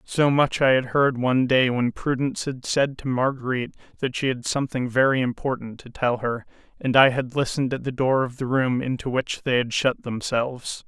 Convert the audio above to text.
So much I had heard one day when Prudence had said to Marguerite that she had something very important to tell her, and I had listened at the door of the room into which they had shut themselves.